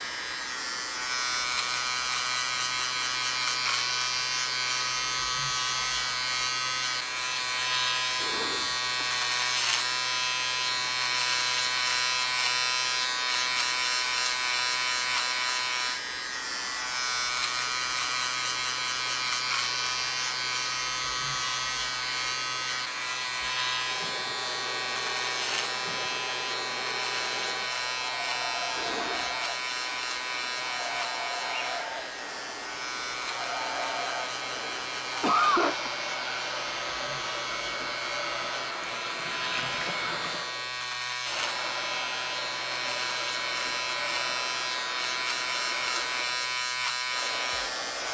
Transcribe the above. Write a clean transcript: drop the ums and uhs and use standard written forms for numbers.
(no speech)